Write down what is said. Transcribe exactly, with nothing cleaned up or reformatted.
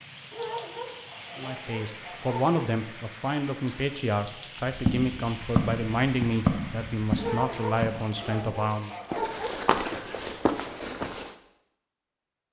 My face, for one of them, a fine-looking patriarch, tried to give me comfort by reminding me that we must not rely upon strength of arm.